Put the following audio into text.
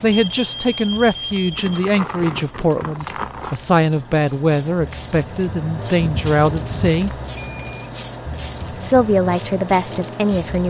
They had just taken refuge in the anchorage of Portland, a sign of bad weather expected and danger out at sea. Sylvia liked her the best of any of her new